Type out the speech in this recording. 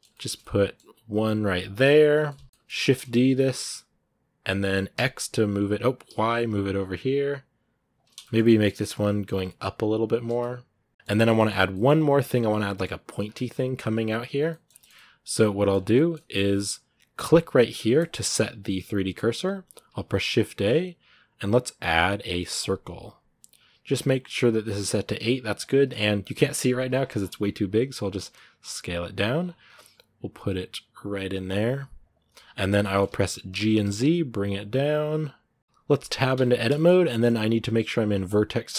just put one right there, Shift D this, and then X to move it, Y, move it over here. Maybe make this one going up a little bit more. And then I want to add one more thing. I want to add like a pointy thing coming out here. So what I'll do is click right here to set the 3D cursor. I'll press Shift A, and let's add a circle. Just make sure that this is set to 8, that's good. And you can't see it right now because it's way too big, so I'll just scale it down. We'll put it right in there. And then I will press G and Z, bring it down. Let's tab into edit mode, and then I need to make sure I'm in vertex